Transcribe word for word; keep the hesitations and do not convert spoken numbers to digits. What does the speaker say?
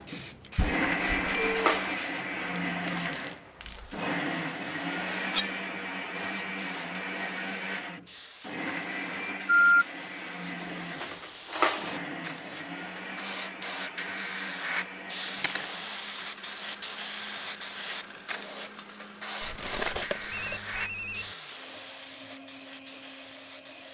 (no speech)